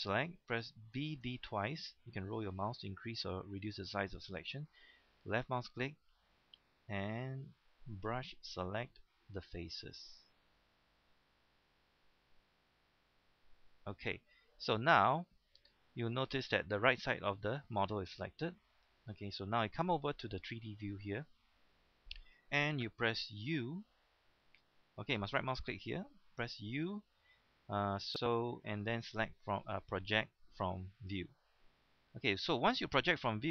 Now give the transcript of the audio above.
select, press BD twice. You can roll your mouse to increase or reduce the size of selection. Left mouse click and brush select the faces. Okay, so now you'll notice that the right side of the model is selected. Okay, so now you come over to the 3D view here and you press U. Okay, you must right mouse click here, press U, and then select from project from view. Okay, so once you project from view,